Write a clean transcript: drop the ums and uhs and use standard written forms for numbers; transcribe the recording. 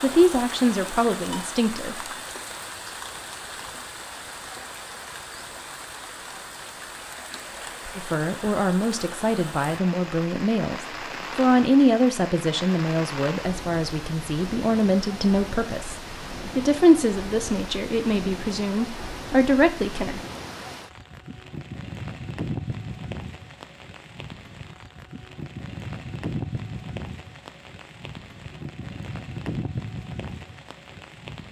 but these actions are probably instinctive. Prefer or are most excited by the more brilliant males, for on any other supposition the males would, as far as we can see, be ornamented to no purpose. The differences of this nature, it may be presumed, are directly connected.